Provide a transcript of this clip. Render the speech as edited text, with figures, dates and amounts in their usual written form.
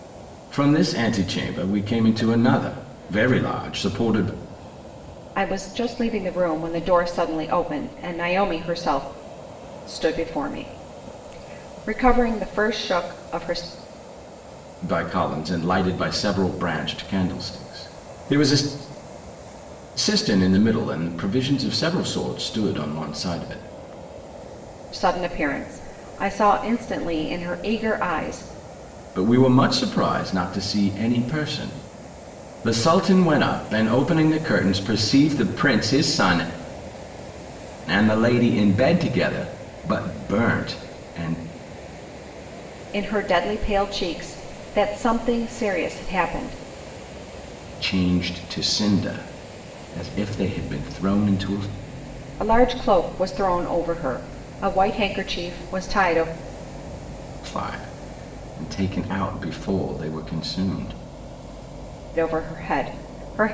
From this antechamber, we came into another, very large, supported... I was just leaving the room when the door suddenly opened, and Naomi herself stood before me. Recovering the first shock of her... by Collins and lighted by several branched candlesticks. There was a cistern in the middle, and provisions of several sorts stood on one side of it. Sudden appearance. I saw instantly in her eager eyes. But we were much surprised not to see any person. The Sultan went up, and opening the curtains, perceived the prince, his son, and the lady in bed together, but burnt, and... in her deadly pale cheeks, that something serious had happened. Changed to cinder, as if they had been thrown into a... large cloak was thrown over her. A white handkerchief was tied over... fire, and taken out before they were consumed. Over her head.